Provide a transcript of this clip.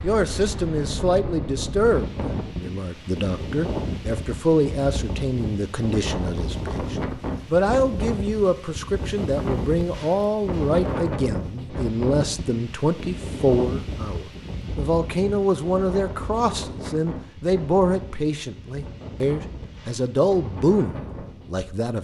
"Your system is slightly disturbed," remarked the doctor, after fully ascertaining the condition of his patient. "But I'll give you a prescription that will bring all right again in less than 24 hours. The volcano was one of their crosses, and they bore it patiently, as a dull boom like that of